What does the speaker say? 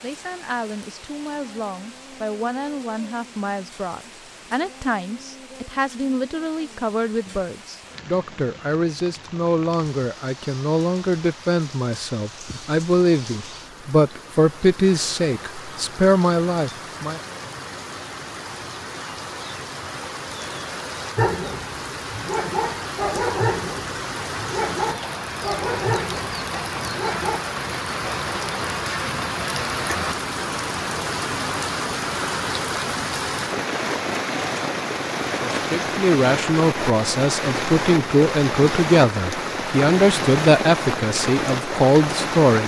Laysan Island is 2 miles long by 1.5 miles broad, and at times it has been literally covered with birds. Doctor, I resist no longer. I can no longer defend myself. I believe you. But for pity's sake, spare my life. Strictly rational process of putting 2 and 2 together. He understood the efficacy of cold storage.